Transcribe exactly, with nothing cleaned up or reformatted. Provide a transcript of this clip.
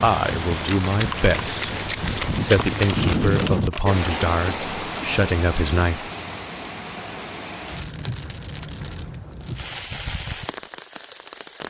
"I will do my best," said the innkeeper of the Pont du Gard, shutting up his knife.